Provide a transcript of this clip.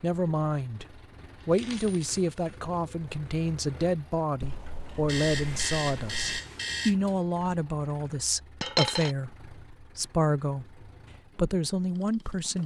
Never mind. Wait until we see if that coffin contains a dead body or lead and sawdust. You know a lot about all this affair, Spargo. But there's only one person